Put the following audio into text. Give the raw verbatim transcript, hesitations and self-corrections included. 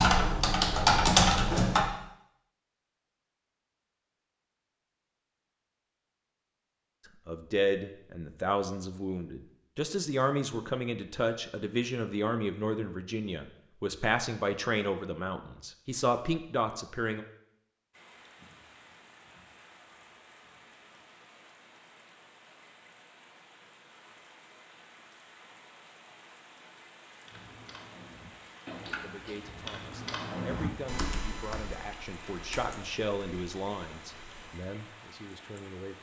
Of dead and the thousands of wounded. Just as the armies were coming into touch, a division of the Army of Northern Virginia was passing by train over the mountains. He saw pink dots appearing. The brigades of Thomas. Every gun was to be brought into action poured shot and shell into his lines. And then, as he was turning away